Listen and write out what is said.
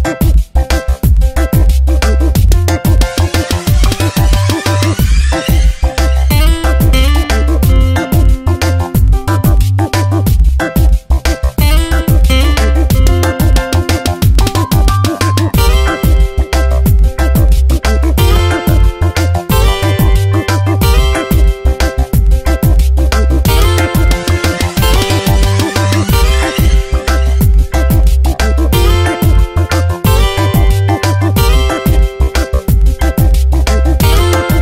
(no speech)